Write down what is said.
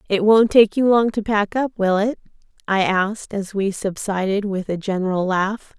"It won't take you long to pack up, will it?" I asked as we subsided with a general laugh.